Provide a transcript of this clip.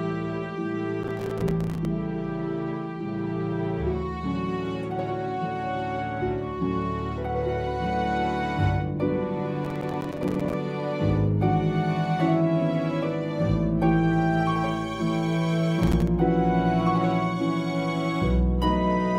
(no speech)